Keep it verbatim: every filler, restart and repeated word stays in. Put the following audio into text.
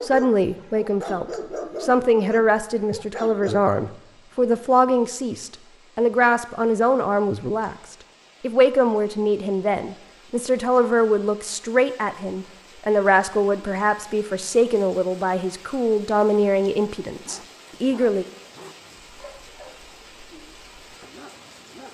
Suddenly, Wakem felt something had arrested Mister Tulliver's arm, for the flogging ceased, and the grasp on his own arm was relaxed. If Wakem were to meet him then, Mister Tulliver would look straight at him, and the rascal would perhaps be forsaken a little by his cool, domineering impudence. Eagerly